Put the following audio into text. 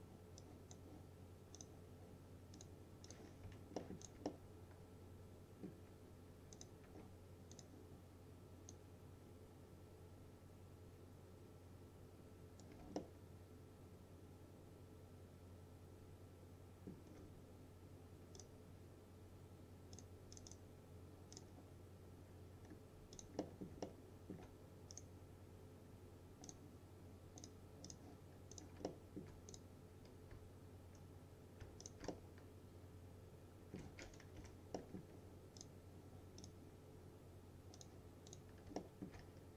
(no speech)